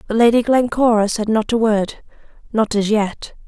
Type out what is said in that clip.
But Lady Glencora said not a word, not as yet.